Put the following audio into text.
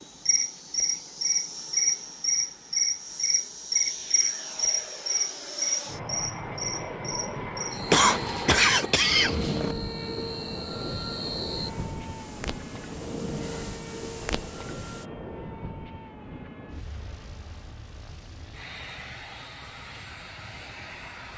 (no speech)